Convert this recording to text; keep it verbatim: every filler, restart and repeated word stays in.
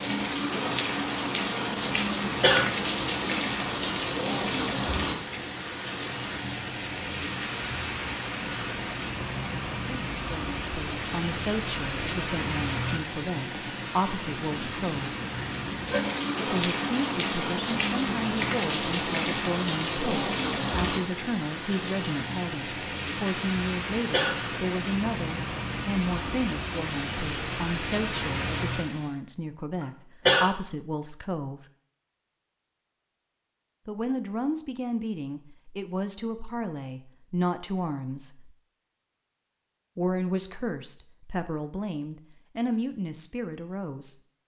On the south shore of the Saint Lawrence from Quebec, opposite Wolfe's Cove. They had seized this position some time before and called it Four Men's Post, after the colonel whose regiment held it. Fourteen years later, there was another and more famous four-man post on the south shore of the Saint Lawrence near Quebec, opposite Wolfe's Cove. But when the drums began beating, it was to a parley, not to arms. Warren was cursed, Pepperrell blamed, and a mutinous spirit arose.